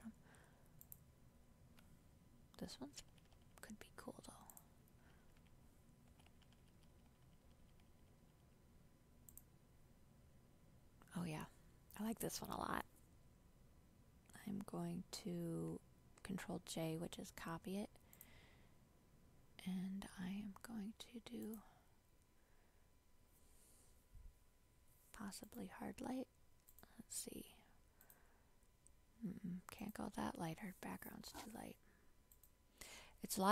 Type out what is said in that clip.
This one could be cool though. Oh yeah, I like this one a lot. I'm going to Control J, which is copy it. And I am going to do possibly hard light. Let's see. Can't go that light. Her background's too light. It's a lot